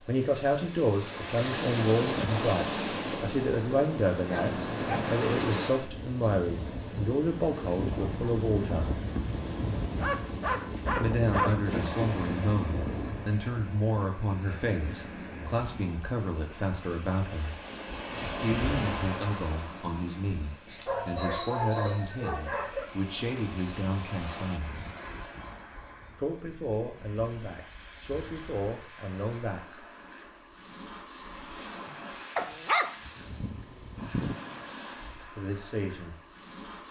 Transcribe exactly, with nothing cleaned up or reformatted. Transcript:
When he got out of doors, the sun shone warm and bright. I see that it had rained overnight, so that it was soft and miry, and all the bog holes were full of water. Madame uttered a slumbering moan, then turned more upon her face, clasping the coverlet faster about her. He leaned his elbow on his knee, and his forehead on his hand, which shaded his downcast eyes. Short before and long back, short before and long back. For this season.